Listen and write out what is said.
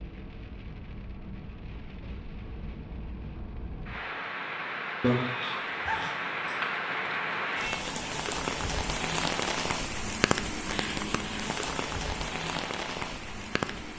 (no speech)